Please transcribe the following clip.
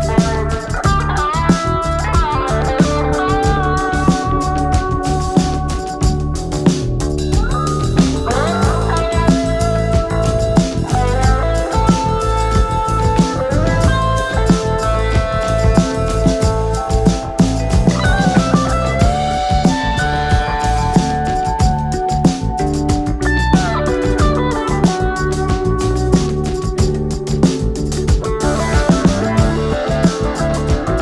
(no speech)